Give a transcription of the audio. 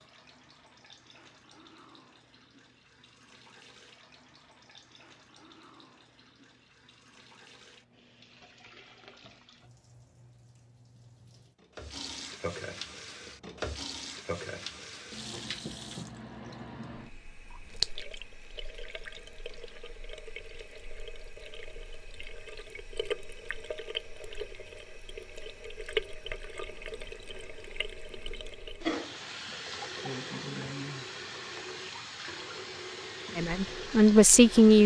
Okay. Okay. Amen. And we're seeking you